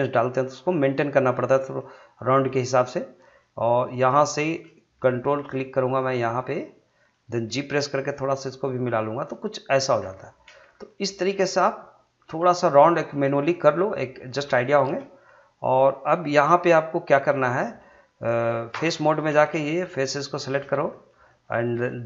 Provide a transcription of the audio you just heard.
डालते हैं तो उसको मेंटेन करना पड़ता है तो राउंड के हिसाब से। और यहाँ से कंट्रोल क्लिक करूँगा मैं यहाँ पे, देन जी प्रेस करके थोड़ा सा इसको भी मिला लूँगा तो कुछ ऐसा हो जाता है। तो इस तरीके से आप थोड़ा सा राउंड एक मैनुअली कर लो, एक जस्ट आइडिया होंगे। और अब यहाँ पे आपको क्या करना है, फेस मोड में जाके ये फेसेस को सेलेक्ट करो एंड